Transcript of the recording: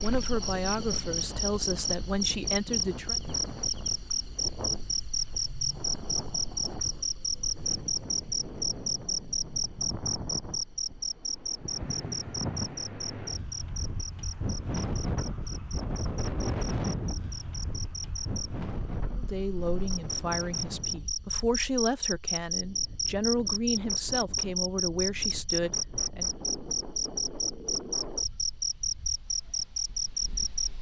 One of her biographers tells us that when she entered the trenches, day loading and firing his piece. Before she left her cannon, General Greene himself came over to where she stood and